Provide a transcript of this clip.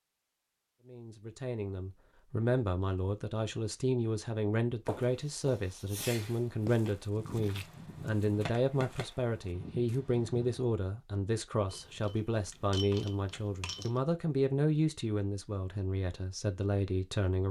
It means retaining them. Remember, my lord, that I shall esteem you as having rendered the greatest service that a gentleman can render to a queen, and in the day of my prosperity he who brings me this order and this cross shall be blessed by me and my children. Your mother can be of no use to you in this world, Henrietta, said the lady, turning